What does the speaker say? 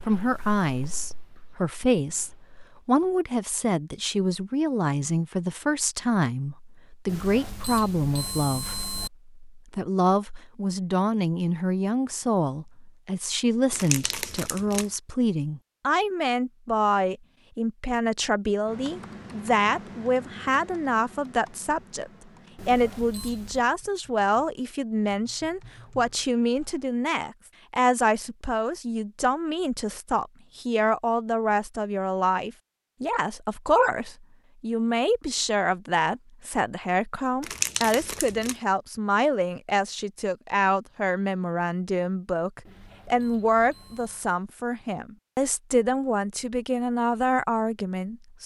From her eyes, her face, one would have said that she was realizing for the first time the great problem of love. That love was dawning in her young soul as she listened to Earl's pleading. I meant by impenetrability that we've had enough of that subject, and it would be just as well if you'd mention what you mean to do next, as I suppose you don't mean to stop here all the rest of your life. Yes, of course. You may be sure of that, said the haircomb. Alice couldn't help smiling as she took out her memorandum book and worked the sum for him. Alice didn't want to begin another argument,